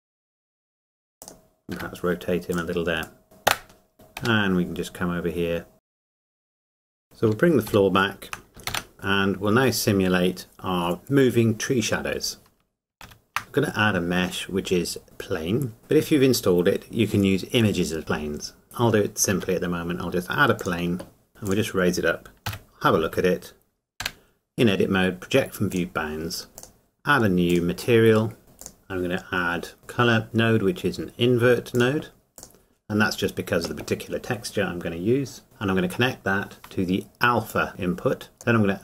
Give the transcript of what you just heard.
And perhaps rotate him a little there. And we can just come over here. So we'll bring the floor back and we'll now simulate our moving tree shadows. I'm going to add a mesh which is plane, but if you've installed it you can use images as planes. I'll do it simply at the moment. I'll just add a plane and we'll just raise it up, have a look at it. In edit mode, project from view bounds, add a new material. I'm going to add color node, which is an invert node, and that's just because of the particular texture I'm going to use. And I'm going to connect that to the alpha input. Then I'm going to